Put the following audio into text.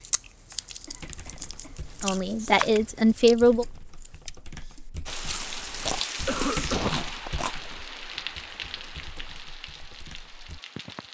only that is unfavorable.